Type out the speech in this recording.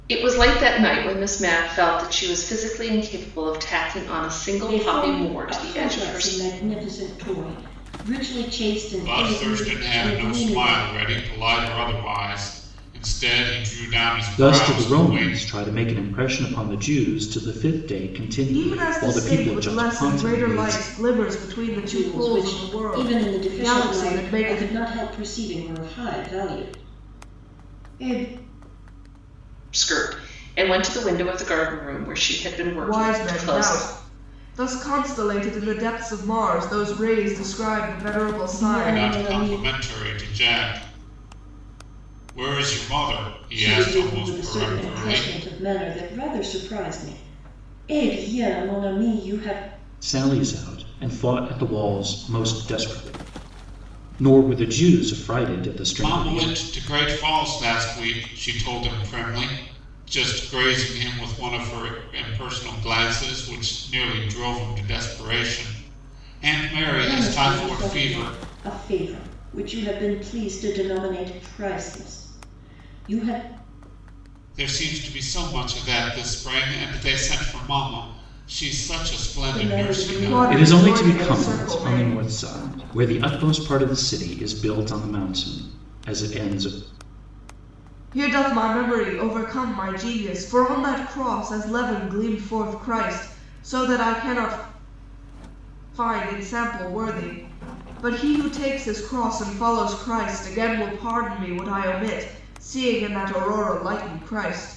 It was late that night when Miss Mapp felt that she was physically incapable of tacking on a single poppy more to the edge of her magnificent toy, richly chased and but Thurston had no smile ready, polite or otherwise. Instead, he drew down his brows. Thus did the Romans try to make an impression upon the Jews to the 5th day continually, while the people jumped upon greater light glimmers between the two poles of the world. Even in the deficient light, I could not help perceiving were of high value. Skirt, and went to the window of the garden room where she had been working. Wise men doubt. Thus constellated in the depths of Mars, those rays describe the venerable sign. Not complimentary to Jack. Where is your mother? He asked almost peremptorily. Of manner that rather surprised me. Eh bien, mon ami, you have... sallies out and fought at the walls most desperately. Nor were the Jews affrighted at the strength of the went to Great Falls last week, she told him primly, just grazing him with one of her impersonal glances, which nearly drove him to desperation. Aunt Mary has typhoid fever. A favor, which you have been pleased to denominate priceless. You have... There seems to be so much of that this spring, and they sent for Mama. She's such a splendid nurse, you know. It is only to be comforted on the north side, where the utmost part of the city is built on the mountain, as it ends of... Here doth my memory overcome my genius, for on that cross as leaven gleamed forth Christ, so that I cannot find ensample worthy. But he who takes his cross and follows Christ again will pardon me what I omit, seeing in that aurora lightened Christ.